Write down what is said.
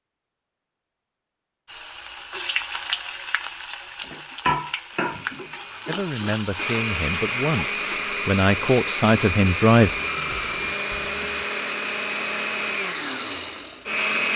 I never remember seeing him but once, when I caught sight of him driving.